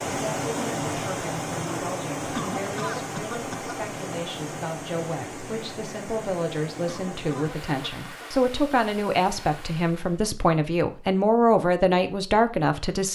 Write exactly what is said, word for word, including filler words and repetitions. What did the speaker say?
Of Joe Weck, which the simple villagers listened to with attention. So it took on a new aspect to him from this point of view, and moreover the night was dark enough to dis